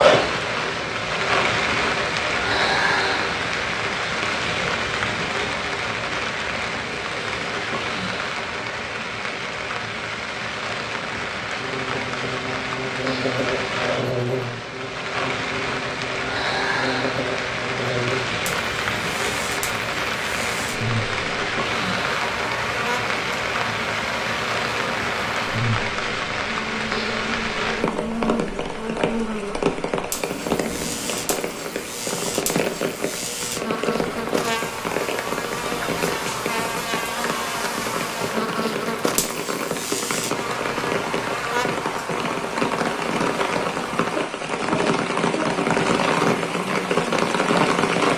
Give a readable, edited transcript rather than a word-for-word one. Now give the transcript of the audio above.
(no speech)